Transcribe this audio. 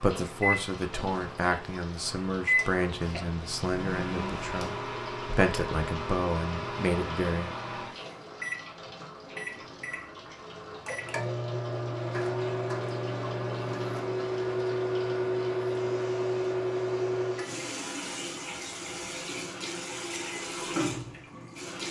but the force of the torrent acting on the submerged branches and the slender end of the trunk bent it like a bow and made it vary.